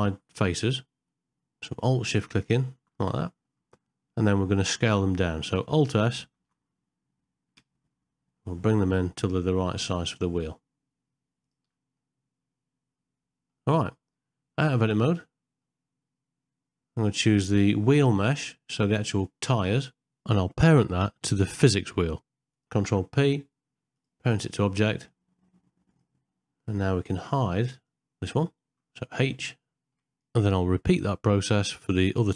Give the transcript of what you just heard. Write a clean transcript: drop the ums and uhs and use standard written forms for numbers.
side faces. So Alt-Shift-click in like that. And then we're going to scale them down. So Alt-S. We'll bring them in till they're the right size for the wheel. Alright, out of edit mode, I'm going to choose the wheel mesh, so the actual tyres, and I'll parent that to the physics wheel. Control P, parent it to object, and now we can hide this one, so H, and then I'll repeat that process for the other